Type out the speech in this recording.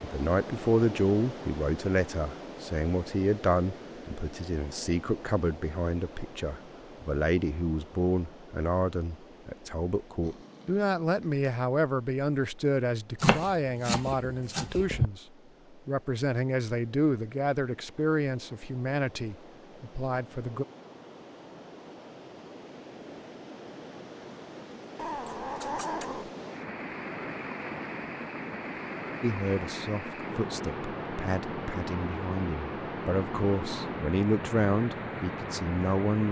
The night before the duel, he wrote a letter saying what he had done and put it in a secret cupboard behind a picture of a lady who was born in Arden at Talbot Court. Do not let me, however, be understood as decrying our modern institutions, representing as they do the gathered experience of humanity applied for the good. He heard a soft footstep padding behind him, but of course, when he looked round, he could see no one